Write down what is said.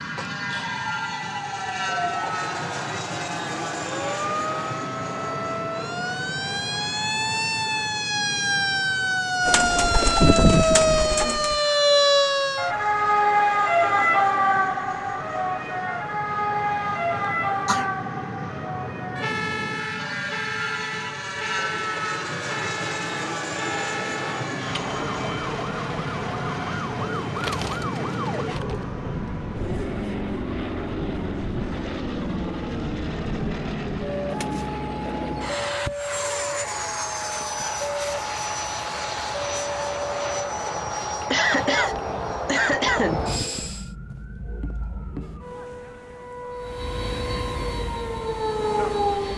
(no speech)